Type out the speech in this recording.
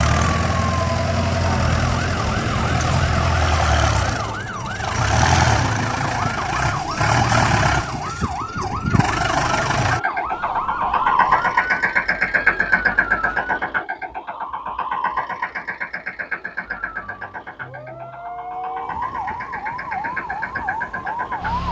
(no speech)